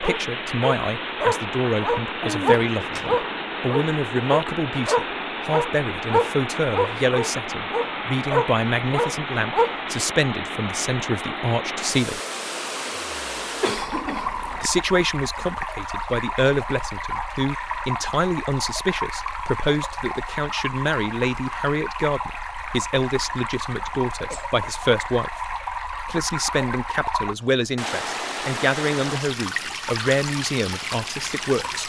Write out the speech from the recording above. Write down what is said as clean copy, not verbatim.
picture, to my eye, as the door opened, was a very lovely one. A woman of remarkable beauty, half buried in a fauteuil of yellow satin, reading by a magnificent lamp suspended from the centre of the arched ceiling. The situation was complicated by the Earl of Blessington, who, entirely unsuspicious, proposed that the Count should marry Lady Harriet Gardiner, his eldest legitimate daughter, by his first wife, recklessly spending capital as well as interest, and gathering under her roof a rare museum of artistic works